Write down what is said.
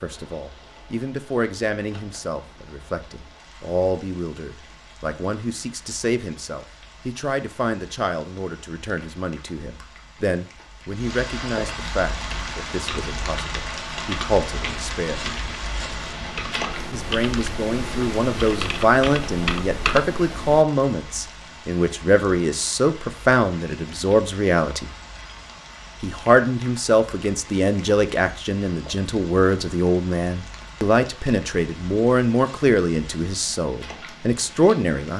First of all, even before examining himself and reflecting, all bewildered, like one who seeks to save himself, he tried to find the child in order to return his money to him. Then, when he recognized the fact that this was impossible, he halted in despair. His brain was going through one of those violent and yet perfectly calm moments in which reverie is so profound that it absorbs reality. He hardened himself against the angelic action and the gentle words of the old man. The light penetrated more and more clearly into his soul. An extraordinary light.